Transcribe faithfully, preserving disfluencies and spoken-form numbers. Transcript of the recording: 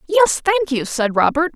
Yes, thank you, said Robert.